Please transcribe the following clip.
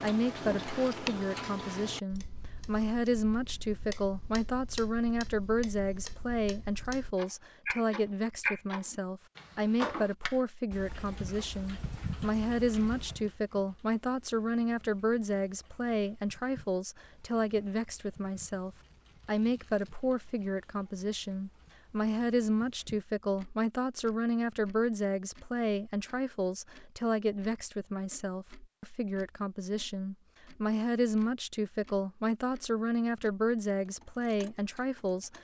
I make but a poor figure at composition. My head is much too fickle, my thoughts are running after birds' eggs, play, and trifles, till I get vexed with myself. I make but a poor figure at composition. My head is much too fickle, my thoughts are running after birds' eggs, play, and trifles, till I get vexed with myself. I make but a poor figure at composition. My head is much too fickle, my thoughts are running after birds' eggs, play, and trifles, till I get vexed with myself. Figure at composition. My head is much too fickle, my thoughts are running after birds' eggs, play, and trifles,